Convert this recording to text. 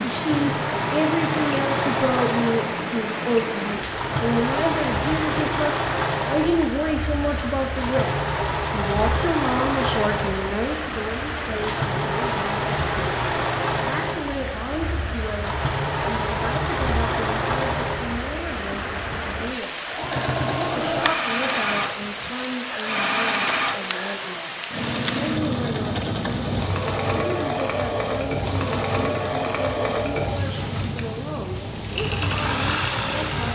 You see, everything else about me is ugly. And when I get really depressed, I didn't worry so much about the rest. I walked around the shore to a nice sunny place where the grass is green. Actually, I took the ice and was about to go up to the heart of the familiar voices of the deer. I took a sharp look out and climbed in the heart of the nightmare.